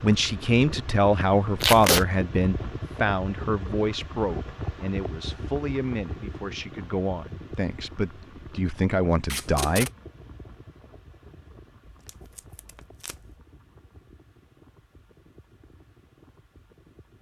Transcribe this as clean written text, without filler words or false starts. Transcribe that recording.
When she came to tell how her father had been found, her voice broke, and it was fully a minute before she could go on. Thanks, but do you think I want to die?